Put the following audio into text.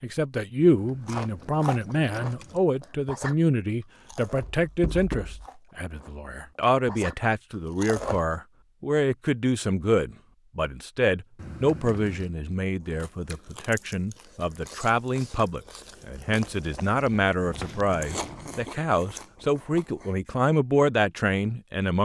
except that you, being a prominent man, owe it to the community to protect its interests," added the lawyer. "It ought to be attached to the rear car where it could do some good, but instead, no provision is made there for the protection of the traveling public, and hence it is not a matter of surprise that cows so frequently climb aboard that train and among